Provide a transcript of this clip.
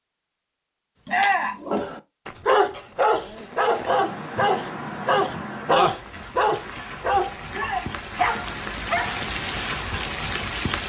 (no speech)